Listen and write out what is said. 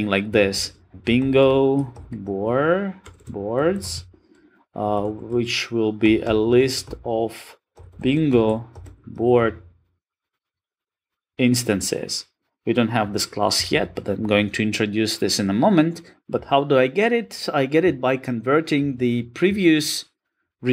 like this: bingo boards, which will be a list of bingo board instances. We don't have this class yet, but I'm going to introduce this in a moment. But how do I get it? I get it by converting the previous